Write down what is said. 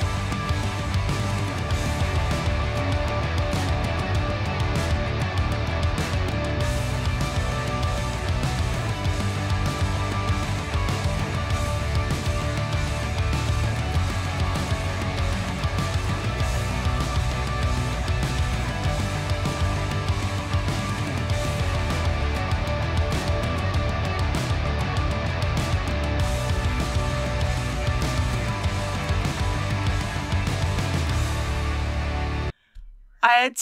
I had